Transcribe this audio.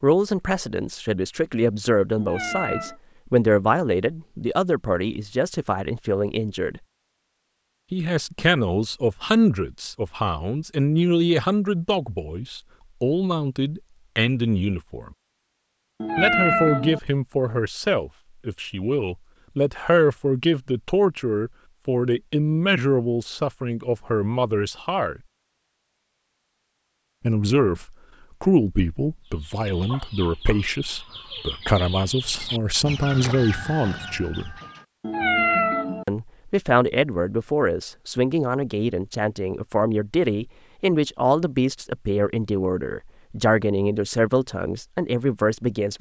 Rules and precedents should be strictly observed on both sides. When they are violated, the other party is justified in feeling injured. He has kennels of hundreds of hounds and nearly 100 dog boys, all mounted and in uniform. Let her forgive him for herself, if she will. Let her forgive the torturer for the immeasurable suffering of her mother's heart. And observe, cruel people, the violent, the rapacious, the Karamazovs are sometimes very fond of children. We found Edward before us, swinging on a gate and chanting a farmyard ditty in which all the beasts appear in due order, jargoning into several tongues, and every verse begins